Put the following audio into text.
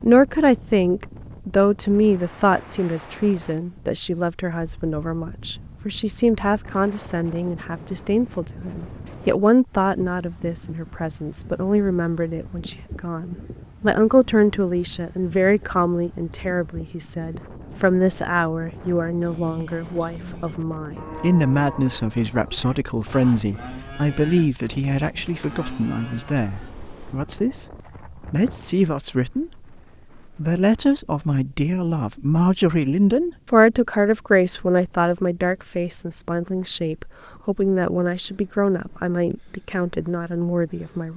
Nor could I think, though to me the thought seemed as treason, that she loved her husband overmuch, for she seemed half condescending and half disdainful to him. Yet one thought not of this in her presence, but only remembered it when she had gone. My uncle turned to Alicia, and very calmly and terribly he said, "From this hour you are no longer wife of mine." In the madness of his rhapsodical frenzy, I believed that he had actually forgotten I was there. What's this? Let's see what's written. The letters of my dear love, Marjorie Linden? For I took heart of grace when I thought of my dark face and spindling shape, hoping that when I should be grown up I might be counted not unworthy of my